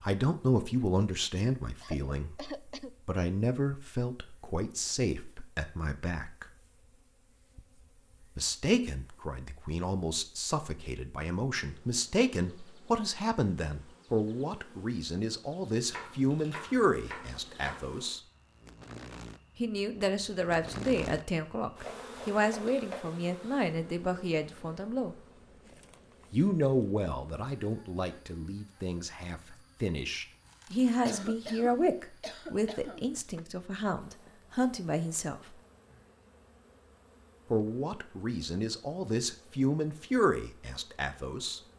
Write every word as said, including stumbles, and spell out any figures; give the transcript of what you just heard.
I don't know if you will understand my feeling, but I never felt quite safe at my back." "Mistaken?" cried the queen, almost suffocated by emotion. "Mistaken? What has happened then? For what reason is all this fume and fury?" asked Athos. He knew that I should arrive today at ten o'clock. He was waiting for me at nine at the Barrière de Fontainebleau. "You know well that I don't like to leave things half finished." "He has been here a week, with the instinct of a hound, hunting by himself." "For what reason is all this fume and fury?" asked Athos.